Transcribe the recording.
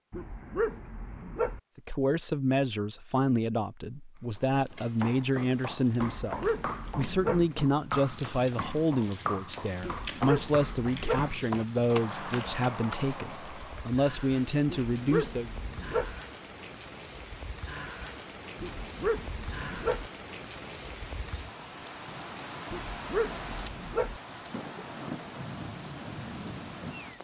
The coercive measures finally adopted was that of Major Anderson himself. We certainly cannot justify the holding of Fort Stair, much less the recapturing of those which have been taken, unless we intend to reduce those